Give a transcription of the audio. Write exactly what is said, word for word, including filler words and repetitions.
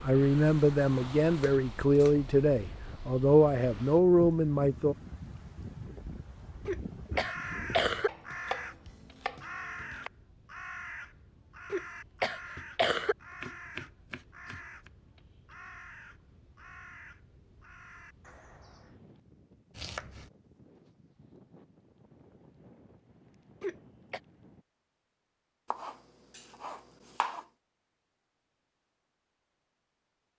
I remember them again very clearly today, although I have no room in my thoughts.